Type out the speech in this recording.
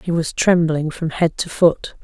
He was trembling from head to foot.